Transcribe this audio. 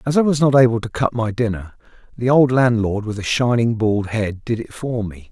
As I was not able to cut my dinner, the old landlord with a shining bald head did it for me.